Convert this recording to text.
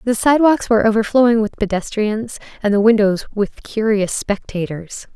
The sidewalks were overflowing with pedestrians, and the windows with curious spectators.